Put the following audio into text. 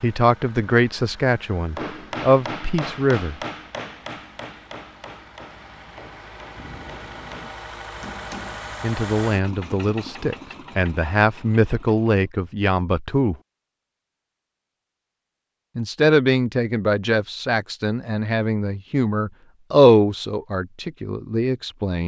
He talked of the Great Saskatchewan, of Peace River. Into the land of the Little Sticks, and the half-mythical lake of Yambatu. Instead of being taken by Jeff Saxton and having the humor so articulately explained,